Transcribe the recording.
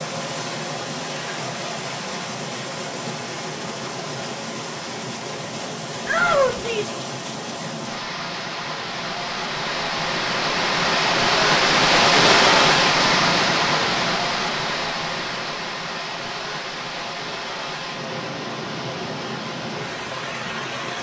Oh, jeez!